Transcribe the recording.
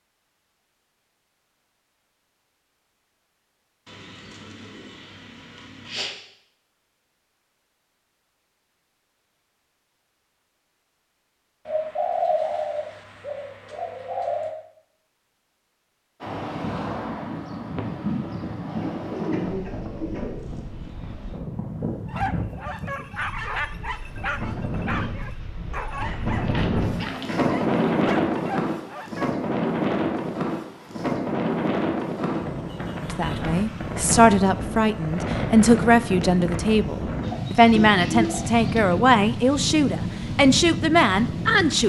That way, started up frightened, and took refuge under the table. If any man attempts to take her away, he'll shoot her, and shoot the man, and shoot